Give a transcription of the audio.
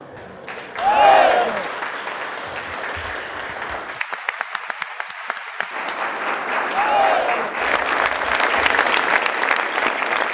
(no speech)